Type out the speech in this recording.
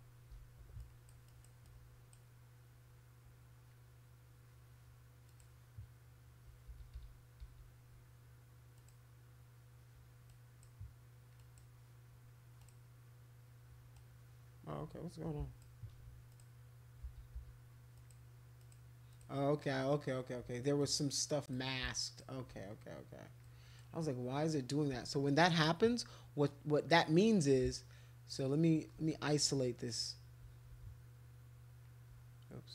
Oh, okay, what's going on? Oh, okay. There was some stuff masked. Okay. I was like, why is it doing that? So when that happens, what that means is, so let me isolate this. Oops.